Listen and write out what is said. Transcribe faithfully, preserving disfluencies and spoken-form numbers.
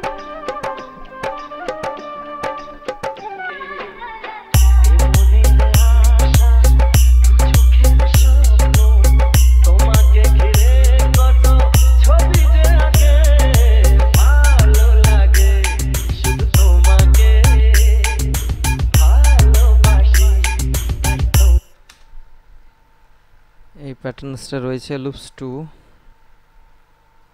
এই প্যাটার্নসটা রয়েছে loops two